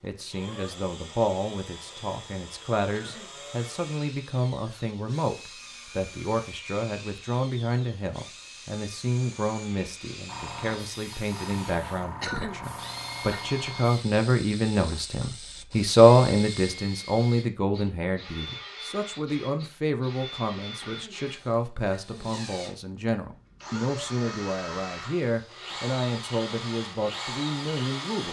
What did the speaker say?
It seemed as though the ball, with its talk and its clatters, had suddenly become a thing remote, that the orchestra had withdrawn behind a hill, and the scene grown misty and carelessly painted in background picture. But Chichikov never even noticed him. He saw in the distance only the golden-haired beauty. Such were the unfavorable comments which Chichikov passed upon balls in general. No sooner do I arrive here, and I am told that he has bought 3,000,000 rubles.